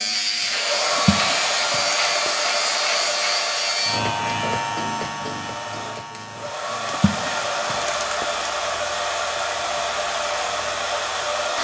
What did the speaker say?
(no speech)